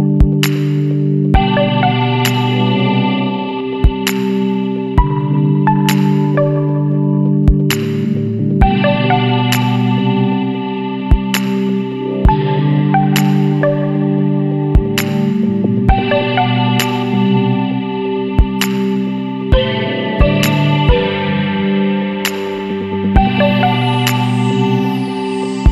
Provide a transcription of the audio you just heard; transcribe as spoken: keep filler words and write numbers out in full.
(no speech)